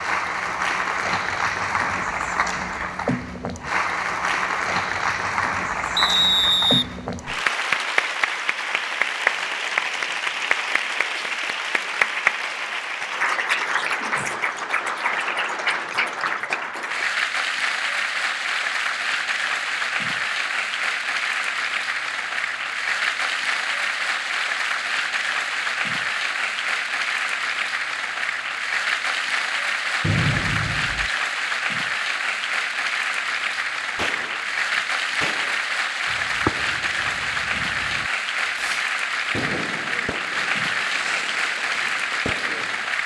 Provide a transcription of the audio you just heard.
(no speech)